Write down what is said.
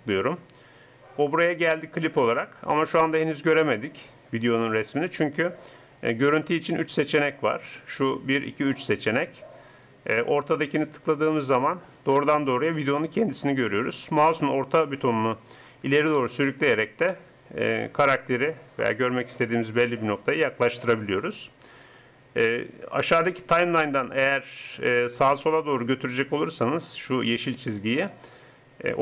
diyorum. O buraya geldi klip olarak ama şu anda henüz göremedik videonun resmini. Çünkü görüntü için 3 seçenek var. Şu 1, 2, 3 seçenek. Ortadakini tıkladığımız zaman doğrudan doğruya videonun kendisini görüyoruz. Mouse'un orta butonunu ileri doğru sürükleyerek de karakteri veya görmek istediğimiz belli bir noktayı yaklaştırabiliyoruz. Aşağıdaki timeline'dan eğer sağa sola doğru götürecek olursanız şu yeşil çizgiyi